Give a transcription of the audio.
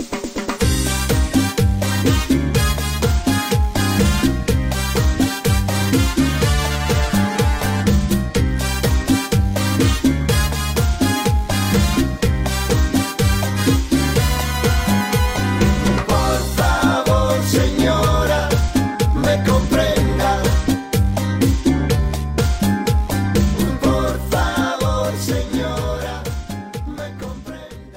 (no speech)